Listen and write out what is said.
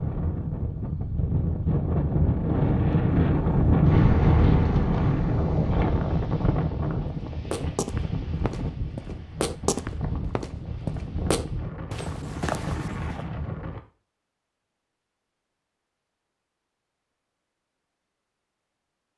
(no speech)